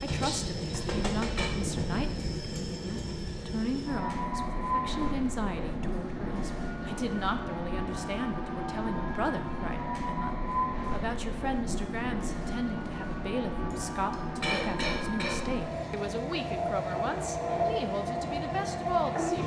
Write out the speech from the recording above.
I trust at least that you do not think Mr. Knightley, turning her eyes with affectionate anxiety toward her husband. I did not thoroughly understand what you were telling your brother, cried Emma, about your friend Mr. Graham's intending to have a bailiff from Scotland to look after his new estate. It was a week at Cromer once, and he holds it to be the best of all the secrets.